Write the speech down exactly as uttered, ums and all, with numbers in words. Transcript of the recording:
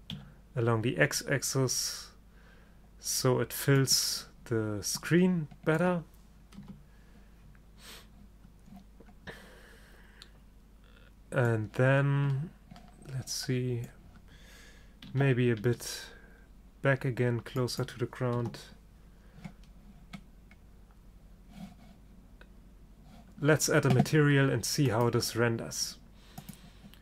along the x-axis so it fills the screen better. And then let's see, maybe a bit back again, closer to the ground. Let's add a material and see how this renders.